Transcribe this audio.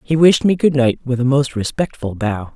He wished me good night with a most respectful bow.